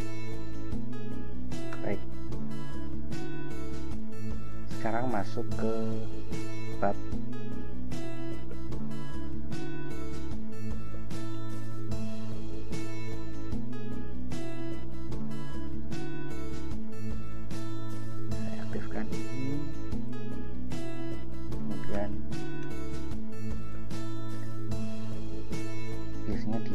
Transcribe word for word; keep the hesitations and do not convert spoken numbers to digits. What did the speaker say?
Baik, sekarang masuk ke bab saya aktifkan ini, kemudian biasanya di